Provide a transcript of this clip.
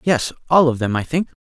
Yes, all of them, I think.